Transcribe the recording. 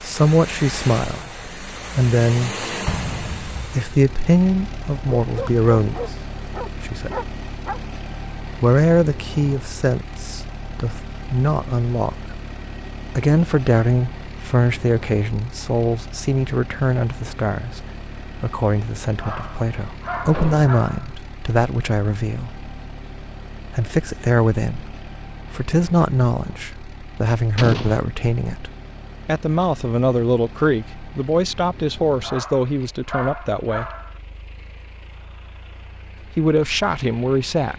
Somewhat she smiled, and then, "If the opinion of mortals be erroneous," she said, "where'er the key of sense doth not unlock." Again for doubting furnished the occasion, souls seeming to return unto the stars, according to the sentiment of Plato. "Open thy mind to that which I reveal, and fix it there within, for 'tis not knowledge, the having heard without retaining it." At the mouth of another little creek, the boy stopped his horse as though he was to turn up that way. He would have shot him where he sat,